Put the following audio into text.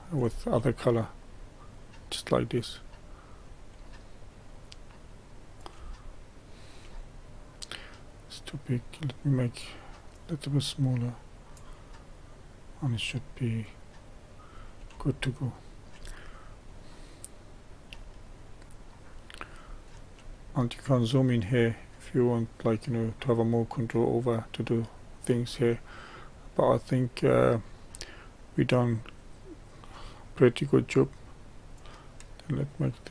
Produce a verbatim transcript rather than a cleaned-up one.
with other color, just like this. It's too big. Let me make a little bit smaller, and it should be good to go. And you can zoom in here if you want, like, you know, to have a more control over to do things here. But I think uh, we done pretty good job. Then let's make